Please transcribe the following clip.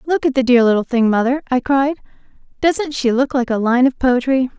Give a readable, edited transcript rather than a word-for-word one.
"Look at the dear little thing, Mother," I cried. "Doesn't she look like a line of poetry?